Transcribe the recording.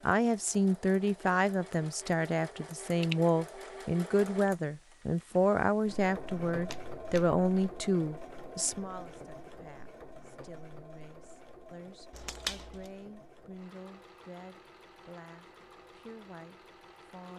I have seen 35 of them start after the same wolf in good weather, and 4 hours afterward there were only 2, the smallest of the pack, still in the race. Others are gray, brindle, red, black, pure white, fawn,